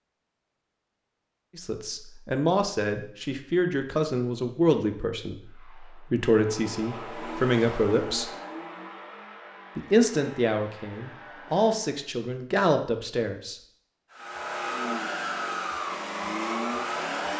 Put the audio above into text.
bracelets, and Ma said she feared your cousin was a worldly person," retorted Cece, firming up her lips. The instant the hour came, all 6 children galloped upstairs.